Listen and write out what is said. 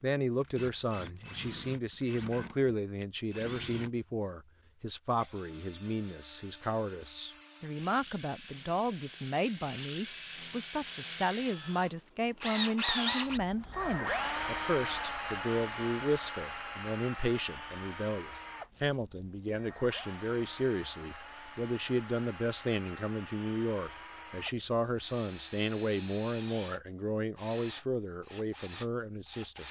Fanny looked at her son, and she seemed to see him more clearly than she had ever seen him before. His foppery, his meanness, his cowardice. The remark about the dog, if made by me, was such a sally as might escape one when painting a man finely. At first, the girl grew wistful, and then impatient and rebellious. Hamilton began to question very seriously whether she had done the best thing in coming to New York, as she saw her son staying away more and more and growing always further away from her and his sister.